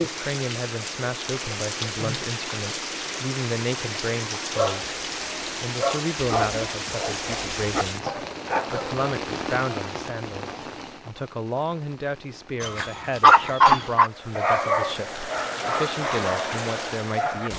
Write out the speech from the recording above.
His cranium had been smashed open by some blunt instrument, leaving the naked brains exposed, and the cerebral matter had suffered deep abrasions. The Tlemach was bound in the sandal, and took a long and doughty spear with a head of sharpened bronze from the deck of the ship, sufficient dinner from what there might be in